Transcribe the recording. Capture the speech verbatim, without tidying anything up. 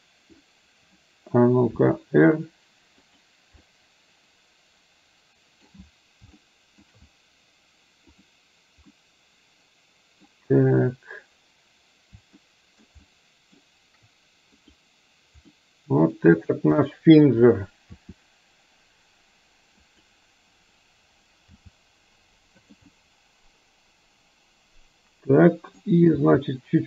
А ну-ка, R. Так. Вот этот наш финджер. Так, и значит чуть-чуть